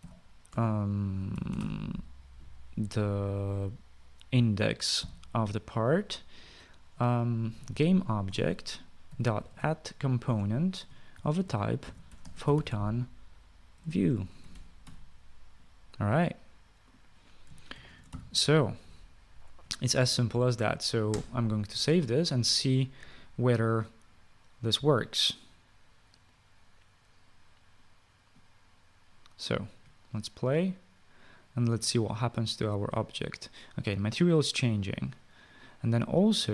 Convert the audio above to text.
the index of the part, game object dot add component of a type photon view. All right, so it's as simple as that. So I'm going to save this and see whether this works. So let's play and let's see what happens to our object. Okay, the material is changing, and then also